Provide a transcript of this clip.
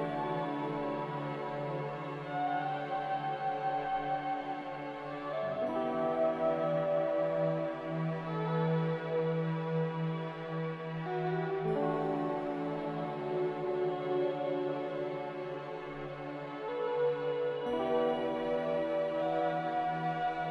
(no speech)